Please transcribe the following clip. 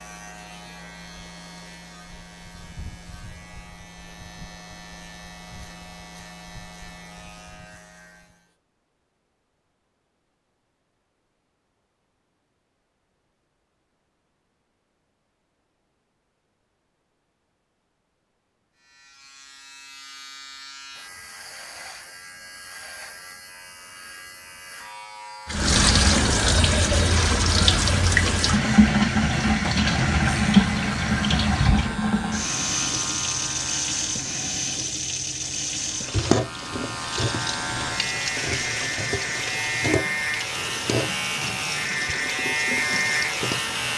(no speech)